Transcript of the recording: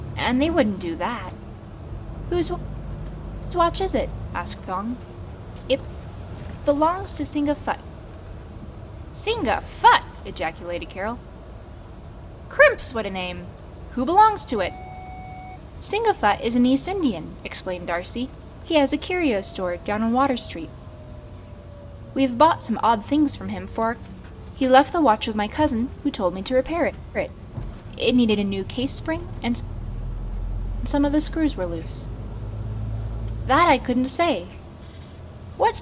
And they wouldn't do that. Whose watch is it? asked Thong. It belongs to Singa Phut. Singa Phut! ejaculated Carol. Crimps, what a name! Who belongs to it? Singa Phut is an East Indian, explained Darcy. He has a curio store down on Water Street. We have bought some odd things from him, for he left the watch with my cousin, who told me to repair it. It needed a new case spring, and some of the screws were loose. That I couldn't say. What